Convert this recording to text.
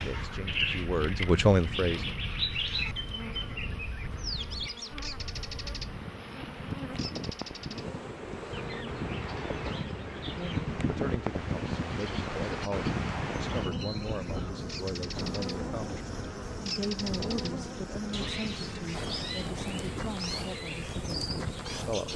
They exchanged a few words, of which only the phrase. Returning to the house, making polite apology, discovered one more among Mrs. Roylake's morning accomplishments. He gave no orders, but only assented to it that the Sunday plan what was the suggestion.